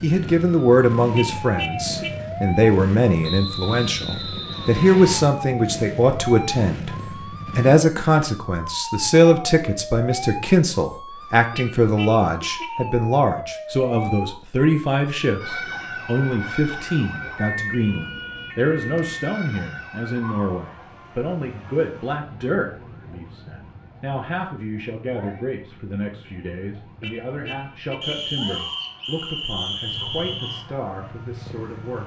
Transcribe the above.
He had given the word among his friends, and they were many and influential, that here was something which they ought to attend, and as a consequence the sale of tickets by Mr. Kinsale, acting for the lodge, had been large. So of those 35 ships, only 15 got to Greenland. There is no stone here, as in Norway, but only good black dirt, Leif said. Now half of you shall gather grapes for the next few days, and the other half shall cut timber. Looked upon as quite a star for this sort of work.